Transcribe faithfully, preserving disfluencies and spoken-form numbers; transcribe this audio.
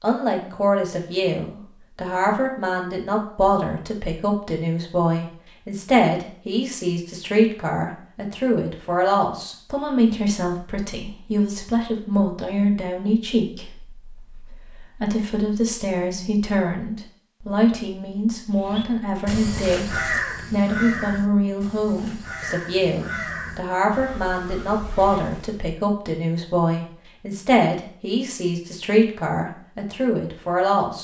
Unlike Corliss of Yale, the Harvard man did not bother to pick up the newsboy. Instead, he seized the street car and threw it for a loss. "Come and make yourself pretty. You've a splash of mud on your downy cheek." At the foot of the stairs he turned. Blighty means more than ever he did, now that we've got a real home. Of Yale, the Harvard man did not bother to pick up the newsboy. Instead, he seized the street car and threw it for a loss.